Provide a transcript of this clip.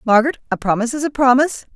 Margaret, a promise is a promise.